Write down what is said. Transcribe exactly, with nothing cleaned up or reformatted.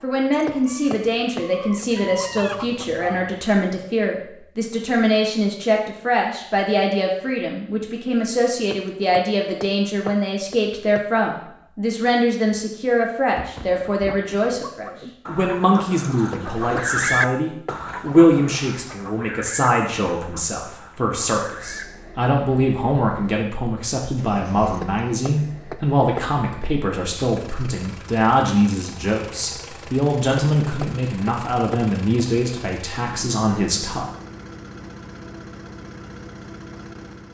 For when men conceive a danger, they conceive it as still future and are determined to fear it. This determination is checked afresh by the idea of freedom, which became associated with the idea of the danger when they escaped therefrom. This renders them secure afresh, therefore they rejoice afresh. When monkeys move in polite society, William Shakespeare will make a sideshow of himself for a circus. I don't believe Homer can get a poem accepted by a modern magazine, and while the comic papers are still printing Diogenes' jokes, the old gentleman couldn't make enough out of them in these days to pay taxes on his tub.